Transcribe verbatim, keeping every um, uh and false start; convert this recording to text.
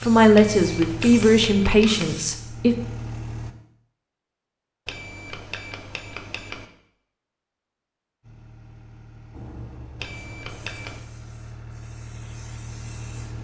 for my letters with feverish impatience. If